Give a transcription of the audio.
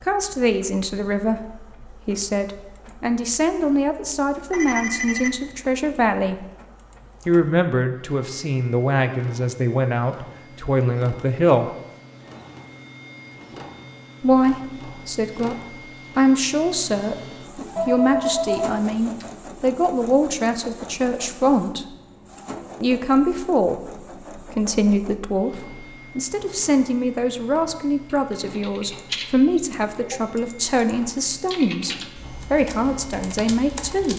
"Cast these into the river," he said, "and descend on the other side of the mountains into the Treasure Valley." He remembered to have seen the wagons as they went out, toiling up the hill. "Why," said Gluck, "I am sure, sir, your majesty, I mean, they got the water out of the church front." "You come before," continued the dwarf, "instead of sending me those rascally brothers of yours, for me to have the trouble of turning into stones. Very hard stones they make too.